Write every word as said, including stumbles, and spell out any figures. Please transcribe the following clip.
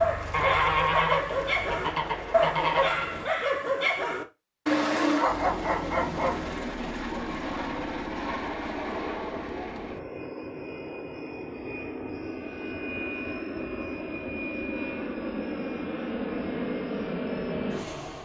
(no speech)